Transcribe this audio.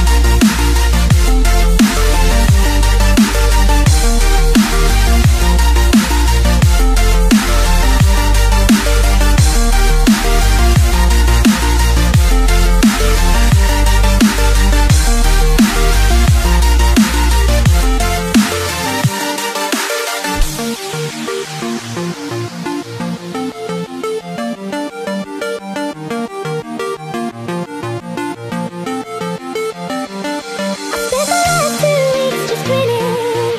(no speech)